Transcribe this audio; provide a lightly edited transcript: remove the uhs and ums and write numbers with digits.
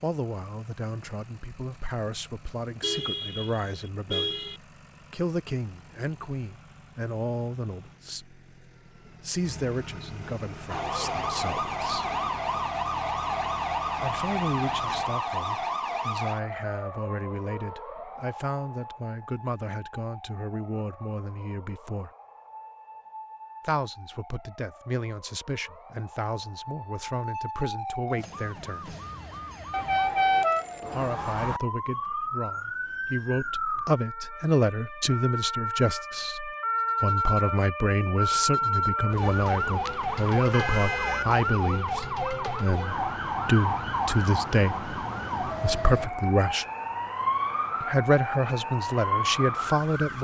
All the while, the downtrodden people of Paris were plotting secretly to rise in rebellion, kill the king and queen and all the nobles, seize their riches and govern France themselves. On finally reaching Stockholm, as I have already related, I found that my good mother had gone to her reward more than a year before. Thousands were put to death merely on suspicion, and thousands more were thrown into prison to await their turn. Horrified at the wicked wrong, he wrote of it in a letter to the Minister of Justice. One part of my brain was certainly becoming maniacal, while the other part, I believed, and do to this day, was perfectly rational. Had read her husband's letter, she had followed at